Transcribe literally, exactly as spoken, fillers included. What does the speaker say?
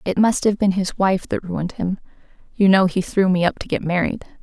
It must have been his wife that ruined him. You know he threw me up to get married.